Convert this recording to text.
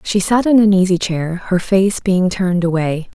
She sat in an easy chair, her face being turned away.